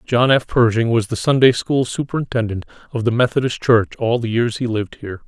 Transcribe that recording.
John F. Pershing was the Sunday school superintendent of the Methodist Church all the years he lived here.